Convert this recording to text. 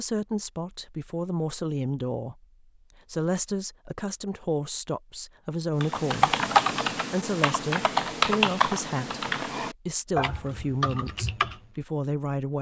a certain spot before the mausoleum door. Sir Leicester's accustomed horse stops of his own accord, and Sir Leicester, pulling off his hat, is still for a few moments before they ride away.